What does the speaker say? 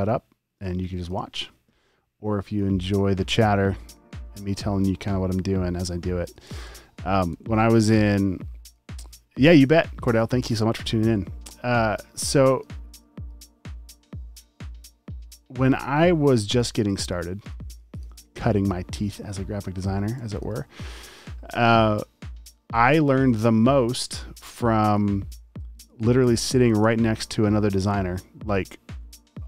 up and you can just watch. Or if you enjoy the chatter and me telling you kind of what I'm doing as I do it. When I was in, yeah, you bet, Cordell. Thank you so much for tuning in. So when I was just getting started, cutting my teeth as a graphic designer, as it were, I learned the most from literally sitting right next to another designer, like